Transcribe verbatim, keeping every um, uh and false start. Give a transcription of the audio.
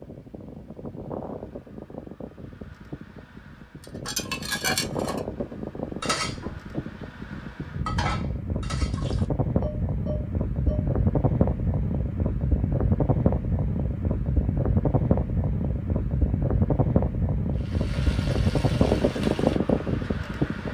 (no speech)